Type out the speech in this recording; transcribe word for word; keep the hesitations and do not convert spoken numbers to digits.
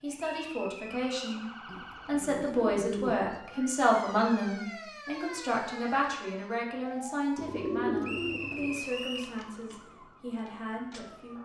He studied fortification, and set the boys at work, himself among them, in constructing a battery in a regular and scientific manner. In these circumstances, he had had but few